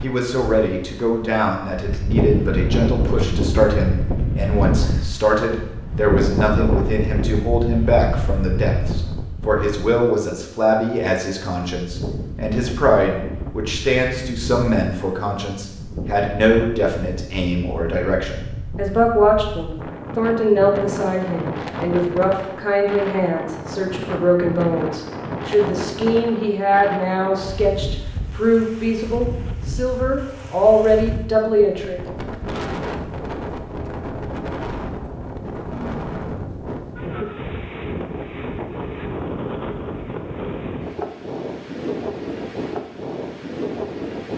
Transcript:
He was so ready to go down that it needed but a gentle push to start him, and once started, there was nothing within him to hold him back from the depths, for his will was as flabby as his conscience, and his pride, which stands to some men for conscience, had no definite aim or direction. As Buck watched them, Thornton knelt beside him, and with rough, kindly hands searched for broken bones. Should the scheme he had now sketched prove feasible, Silver, already doubly a trick.